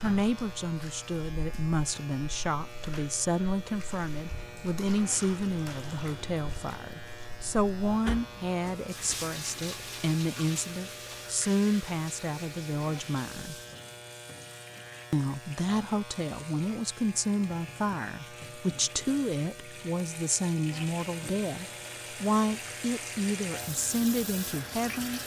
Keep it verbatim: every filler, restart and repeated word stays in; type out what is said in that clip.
Her neighbors understood that it must have been a shock to be suddenly confronted with any souvenir of the hotel fire. So one had expressed it, and the incident soon passed out of the village mind. Now, that hotel, when it was consumed by fire, which to it was the same as mortal death, why, it either ascended into heaven